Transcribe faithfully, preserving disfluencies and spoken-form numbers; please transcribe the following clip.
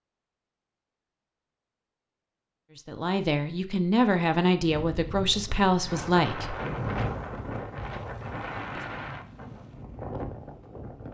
That lie there, you can never have an idea what the Grotius Palace was like.